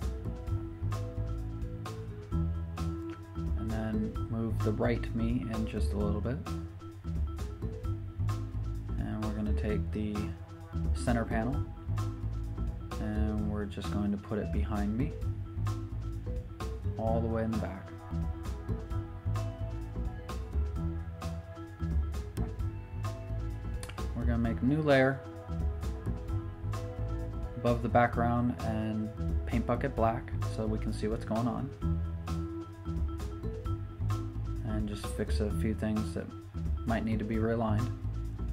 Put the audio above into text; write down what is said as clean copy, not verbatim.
And then move the right knee in just a little bit. And we're going to take the center panel and we're just going to put it behind me, all the way in the back. We're going to make a new layer above the background and paint bucket black so we can see what's going on. And just fix a few things that might need to be realigned.